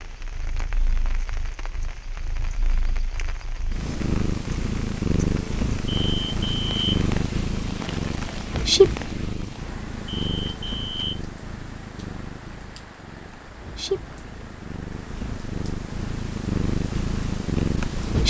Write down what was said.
Sheep. Sheep.